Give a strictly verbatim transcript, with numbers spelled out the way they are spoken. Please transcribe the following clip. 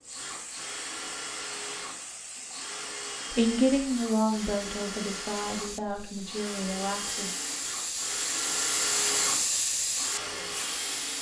In getting the longboat over the side without material access,